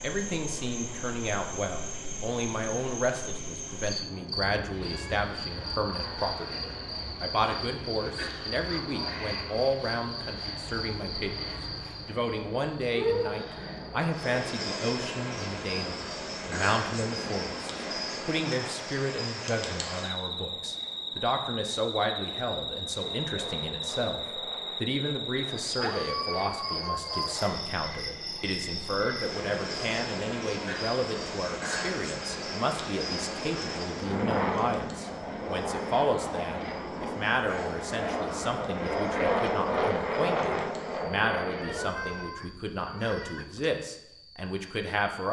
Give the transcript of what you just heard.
Everything seemed turning out well, only my own restlessness prevented me gradually establishing a permanent property there. I bought a good horse, and every week went all round the country serving my papers, devoting one day and night to it. I have fancied the ocean and the daylight, the mountain and the forest, putting their spirit and judgment on our books. The doctrine is so widely held and so interesting in itself that even the briefest survey of philosophy must give some account of it. It is inferred that whatever can in any way be relevant to our experience must be at least capable of being known by us, whence it follows that, if matter were essentially something with which we could not become acquainted, matter would be something which we could not know to exist, and which could have for